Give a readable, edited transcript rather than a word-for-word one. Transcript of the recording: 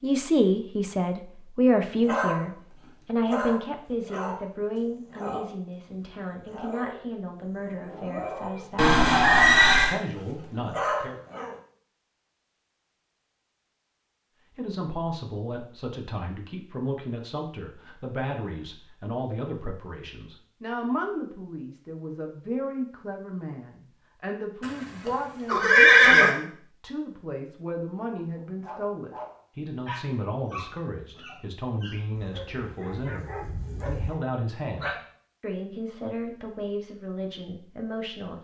"You see," he said, "we are few here, and I have been kept busy with the brewing uneasiness in town and cannot handle the murder affair satisfactorily." Casual, not careful. It is impossible at such a time to keep from looking at Sumter, the batteries, and all the other preparations. Now among the police there was a very clever man, and the police brought him to the place where the money had been stolen. He did not seem at all discouraged, his tone being as cheerful as ever. He held out his hand. And consider the waves of religion, emotional